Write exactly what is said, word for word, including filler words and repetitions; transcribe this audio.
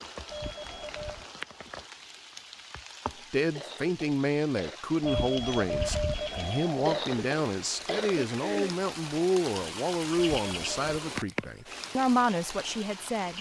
Dead, fainting man that couldn't hold the reins, and him walking down as steady as an old mountain bull or a wallaroo on the side of a creek bank. Now Manus what she had said.